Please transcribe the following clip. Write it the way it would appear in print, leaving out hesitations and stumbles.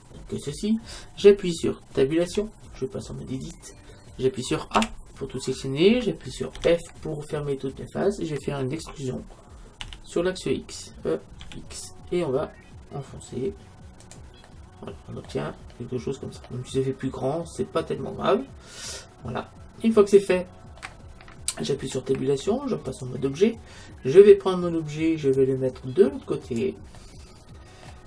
que ceci. J'appuie sur tabulation, je passe en mode edit. J'appuie sur A pour tout sélectionner. J'appuie sur F pour fermer toutes les faces. Et je vais faire une extrusion sur l'axe X. X. Et on va enfoncer. Voilà, on obtient quelque chose comme ça. Même si ça fait plus grand, c'est pas tellement grave. Voilà. Une fois que c'est fait, j'appuie sur tabulation, je passe en mode objet. Je vais prendre mon objet, je vais le mettre de l'autre côté.